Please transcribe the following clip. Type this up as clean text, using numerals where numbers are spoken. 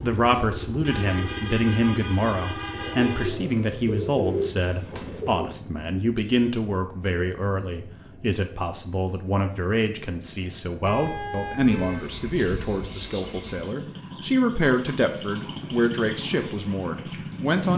The robber saluted him, bidding him good morrow, and perceiving that he was old, said, "Honest man, you begin to work very early. Is it possible that one of your age can see so well?" Any longer severe towards the skillful sailor, she repaired to Deptford, where Drake's ship was moored, went on